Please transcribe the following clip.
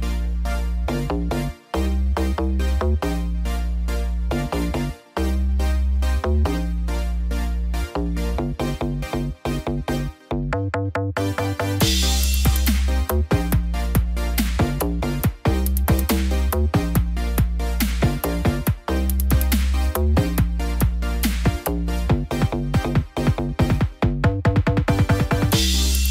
(no speech)